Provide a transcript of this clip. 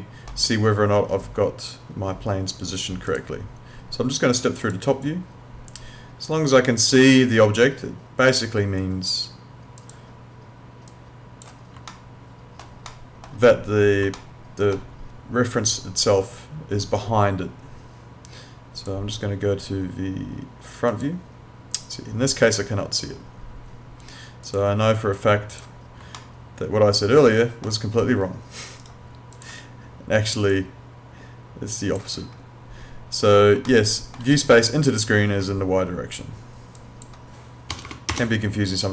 see whether or not I've got my planes positioned correctly. So I'm just going to step through to top view. As long as I can see the object, it basically means that the reference itself is behind it. So I'm just going to go to the front view. See, in this case I cannot see it. So I know for a fact that what I said earlier was completely wrong. Actually, it's the opposite. So yes, view space into the screen is in the Y direction. Can be confusing sometimes.